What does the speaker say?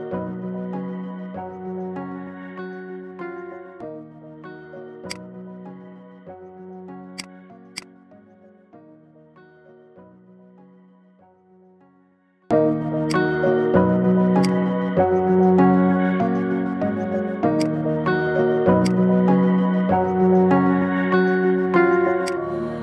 (no speech)